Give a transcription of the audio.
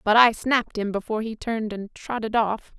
but I snapped him before he turned and trotted off.